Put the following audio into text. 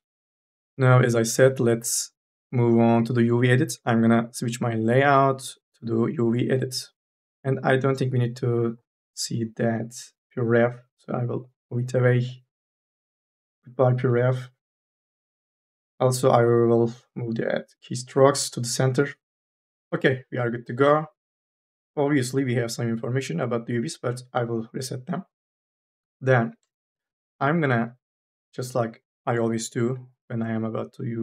Now, as I said, let's move on to the UV edit. I'm gonna switch my layout to the UV edit. And I don't think we need to see that puref, so I will move it away. Goodbye puref. Also, I will move the keystrokes to the center. Okay, we are good to go. Obviously, we have some information about the UVs, but I will reset them. Then I'm gonna, just like I always do when I am about to use